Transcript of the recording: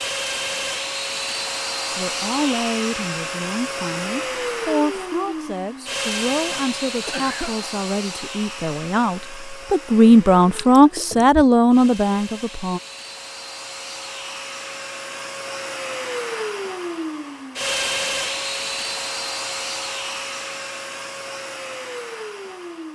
We're all laid in the young family, or frogs' eggs grow until the tadpoles are ready to eat their way out. The green-brown frog sat alone on the bank of the pond.